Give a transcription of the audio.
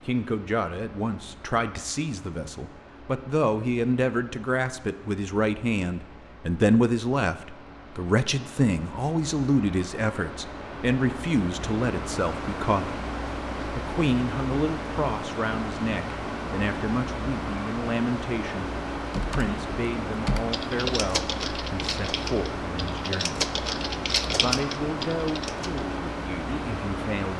King Kojata at once tried to seize the vessel, but though he endeavored to grasp it with his right hand, and then with his left, the wretched thing always eluded his efforts, and refused to let itself be caught. The queen hung a little cross round his neck, and after much weeping and lamentation, the prince bade them all farewell, and set forth on his journey. But it will go through with you if you fail